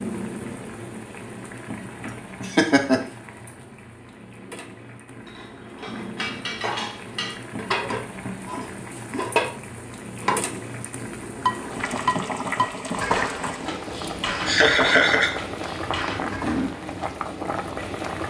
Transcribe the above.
(no speech)